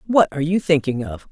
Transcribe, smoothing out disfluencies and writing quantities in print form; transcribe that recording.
What are you thinking of?